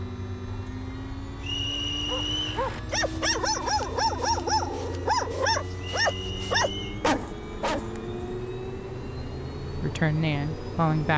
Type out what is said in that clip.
returned Nan, falling back